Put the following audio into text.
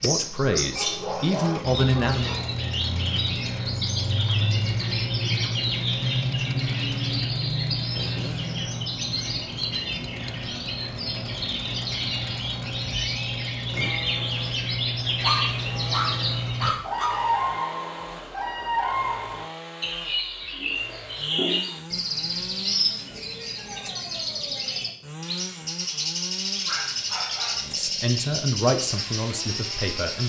What praise, even of an inanimate? Enter and write something on a slip of paper and